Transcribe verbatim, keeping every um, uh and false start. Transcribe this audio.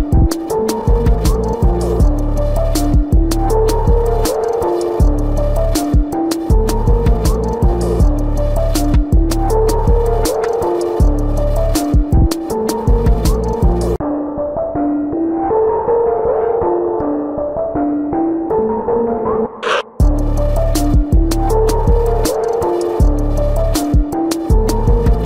(no speech)